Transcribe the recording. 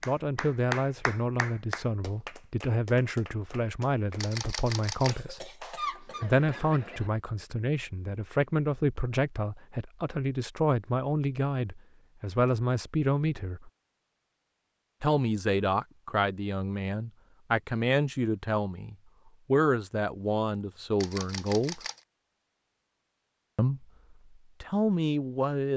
Not until their lights were no longer discernible did I venture to flash my little lamp upon my compass. And then I found, to my consternation, that a fragment of the projectile had utterly destroyed my only guide, as well as my speedometer. "Tell me, Zadok," cried the young man, "I command you to tell me, where is that wand of silver and gold? Tell me what it